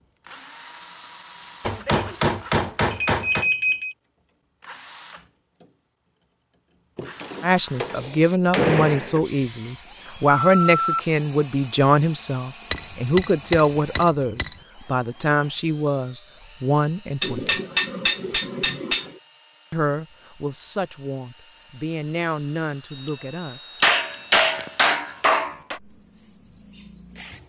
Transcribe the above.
Rashness of giving up money so easily, while her next of kin would be John himself, and who could tell what others by the time she was 21. Her with such warmth, being now none to look at us.